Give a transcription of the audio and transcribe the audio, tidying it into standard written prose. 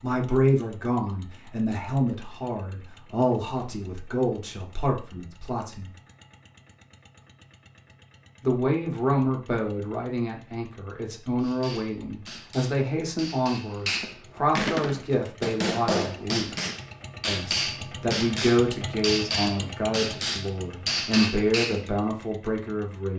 My brave are gone, and the helmet hard, all haughty with gold, shall part from its platinum." The wave roamer bode, riding at anchor, its owner awaiting. As they hasten onward, Hrothgar's gift they lauding weep. Thus, that we go to gaze on our Geats lord, and bear the bountiful breaker of rain.